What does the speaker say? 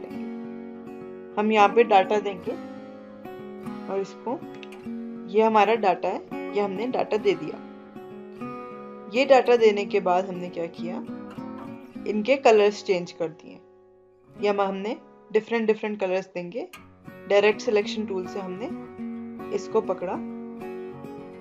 लेंगे। हम यहाँ पे डाटा देंगे और इसको, ये हमारा डाटा है, ये हमने डाटा दे दिया। ये डाटा देने के बाद हमने क्या किया, इनके कलर्स चेंज कर दिए। ये हमने डिफरेंट कलर्स देंगे। डायरेक्ट सिलेक्शन टूल से हमने इसको पकड़ा